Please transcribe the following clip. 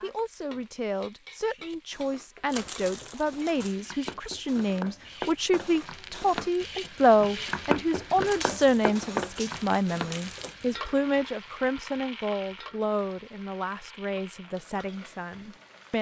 He also retailed certain choice anecdotes about ladies whose Christian names were chiefly Totty and Flo, and whose honoured surnames have escaped my memory. His plumage of crimson and gold glowed in the last rays of the setting sun.